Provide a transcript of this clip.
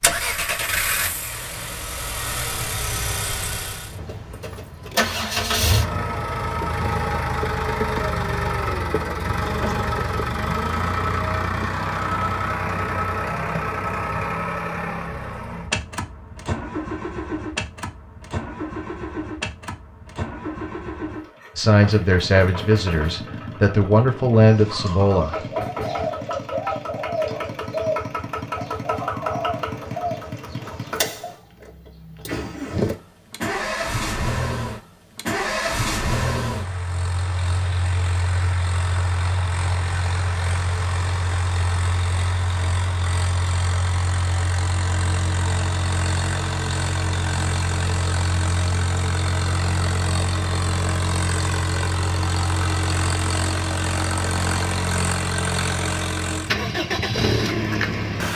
Signs of their savage visitors, that the wonderful land of Cibola